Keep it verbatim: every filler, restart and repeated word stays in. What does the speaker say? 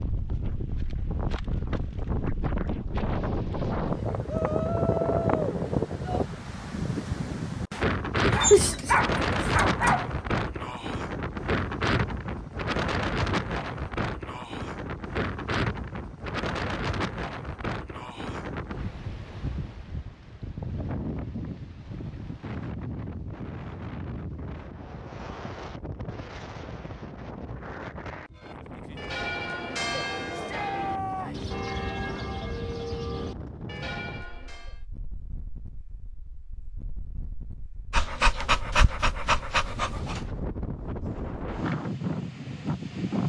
(no speech)